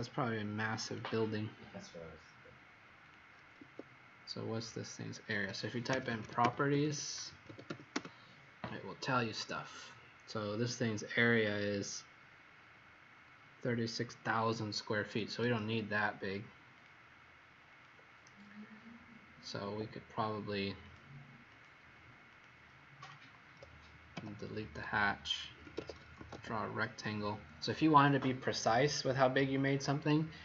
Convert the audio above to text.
That's probably a massive building. That's what I was thinking. So what's this thing's area? So if you type in properties, it will tell you stuff. So this thing's area is 36,000 square feet, so we don't need that big. So we could probably delete the hatch, draw a rectangle. So if you wanted to be precise with how big you made something,